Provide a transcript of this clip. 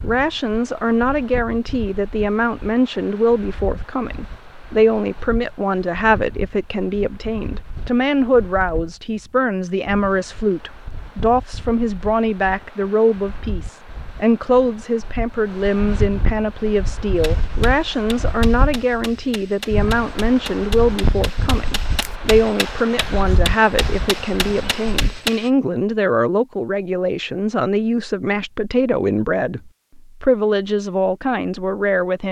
Rations are not a guarantee that the amount mentioned will be forthcoming. They only permit one to have it if it can be obtained. To manhood roused, he spurns the amorous flute, doffs from his brawny back the robe of peace, and clothes his pampered limbs in panoply of steel. Rations are not a guarantee that the amount mentioned will be forthcoming. They only permit one to have it if it can be obtained. In England, there are local regulations on the use of mashed potato in bread. Privileges of all kinds were rare with him.